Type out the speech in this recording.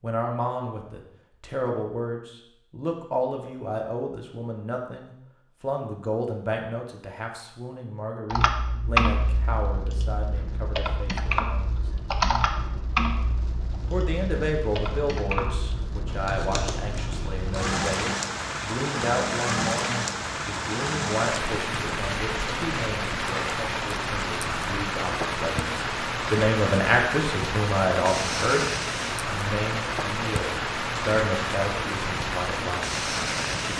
When our mom, with the terrible words, "Look, all of you, I owe this woman nothing," flung the gold and banknotes at the half-swooning Marguerite, laying a coward beside me and covered her face with her arms. Toward the end of April, the billboards, which I watched anxiously in those days, gleamed out one morning with gleaming white fishes upon which 2 names were effectively printed in blue Gothic letters. The name of an actress of whom I had often heard, and the name of Neil, starring as characters in white lines. She